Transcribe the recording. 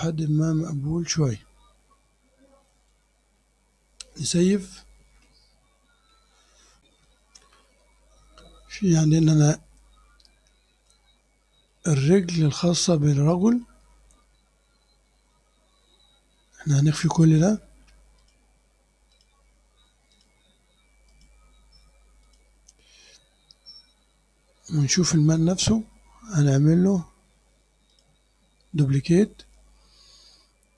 حد ما مقبول شوي. نسيف. في عندنا الرجل الخاصة بالرجل، احنا هنخفي كل ده. ونشوف المال نفسه، هنعمل له دوبليكيت